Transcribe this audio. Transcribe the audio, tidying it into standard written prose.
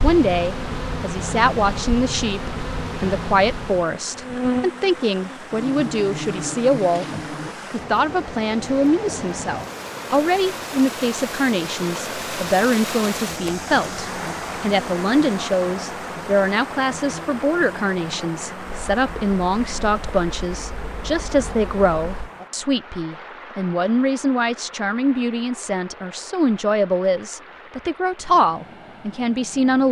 One day, as he sat watching the sheep in the quiet forest and thinking what he would do should he see a wolf, he thought of a plan to amuse himself. Already, in the case of carnations, a better influence was being felt, and at the London shows, there are now classes for border carnations, set up in long-stalked bunches, just as they grow, sweet pea. And one reason why its charming beauty and scent are so enjoyable is that they grow tall and can be seen on a